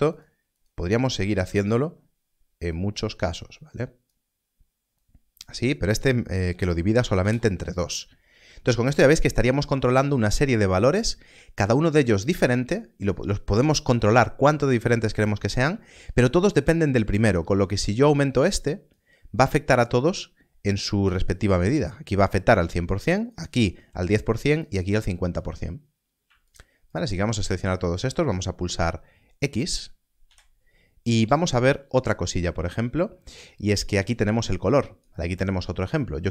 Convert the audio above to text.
Esto podríamos seguir haciéndolo en muchos casos, ¿vale? Así, pero que lo divida solamente entre 2. Entonces, con esto ya veis que estaríamos controlando una serie de valores, cada uno de ellos diferente, y los podemos controlar cuánto de diferentes queremos que sean, pero todos dependen del primero, con lo que si yo aumento va a afectar a todos en su respectiva medida. Aquí va a afectar al 100%, aquí al 10% y aquí al 50%. Vale, así que vamos a seleccionar todos estos, vamos a pulsar X y vamos a ver otra cosilla, por ejemplo, y es que aquí tenemos el color. Aquí tenemos otro ejemplo. Yo